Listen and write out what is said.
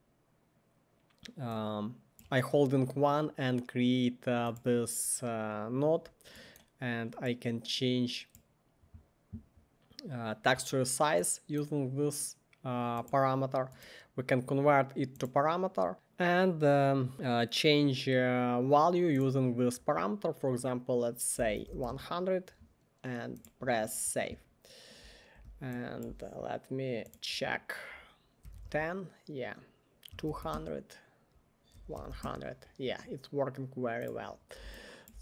I holding 1 and create this node, and I can change texture size using this parameter. We can convert it to parameter and change value using this parameter. For example, let's say 100 and press save. And let me check 10, yeah, 200, 100, yeah, it's working very well.